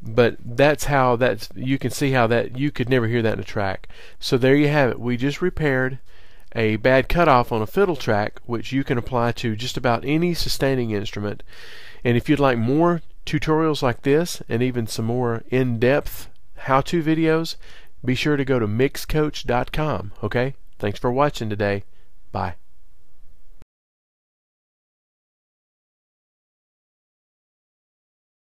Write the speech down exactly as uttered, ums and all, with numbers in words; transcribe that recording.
But that's how that's you can see how that you could never hear that in a track. So there you have it. We just repaired a bad cutoff on a fiddle track, which you can apply to just about any sustaining instrument. And if you'd like more tutorials like this and even some more in-depth how-to videos, be sure to go to mix coach dot com. Okay? Thanks for watching today. Bye.